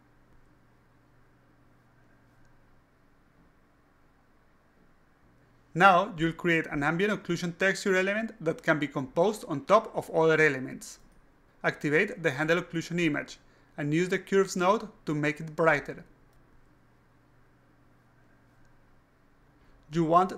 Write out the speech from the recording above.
Now you'll create an ambient occlusion texture element that can be composed on top of other elements. Activate the handle occlusion image and use the curves node to make it brighter. You want